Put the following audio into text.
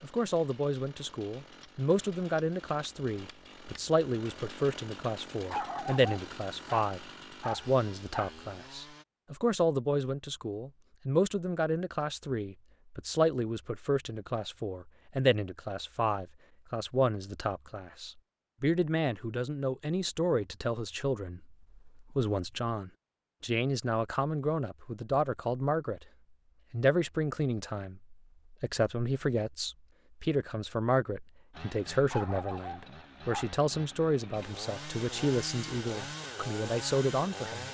Of course all the boys went to school, and most of them got into Class 3, but Slightly was put first into Class 4, and then into Class 5. Class 1 is the top class. Of course all the boys went to school, and most of them got into Class 3, but Slightly was put first into Class 4, and then into Class 5. Class 1 is the top class. A bearded man who doesn't know any story to tell his children was once John. Jane is now a common grown-up with a daughter called Margaret. And every spring cleaning time, except when he forgets, Peter comes for Margaret and takes her to the Neverland, where she tells him stories about himself to which he listens eagerly. Could we and I sewed it on for him?